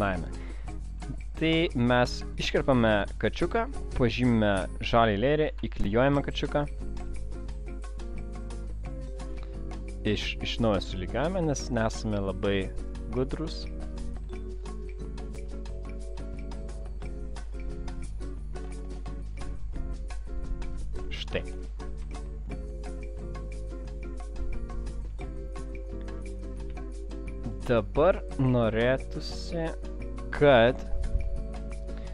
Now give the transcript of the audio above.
Tai mes iškerpame kačiuką, pažymime žalią eilėrį, įklijuojame kačiuką. Iš naujo sulygiavome, nes nesame labai gudrus. Štai. Dabar norėtųsi, kad